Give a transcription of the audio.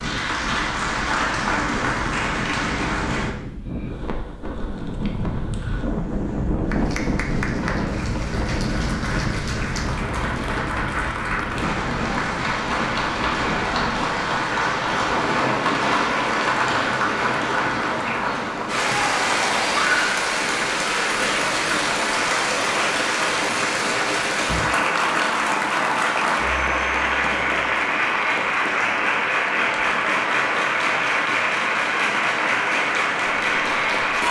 (no speech)